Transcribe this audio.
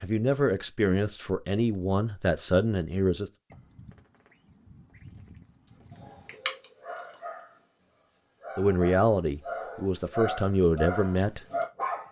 Have you never experienced for any one that sudden and irresistible? Though in reality, it was the first time you had ever met?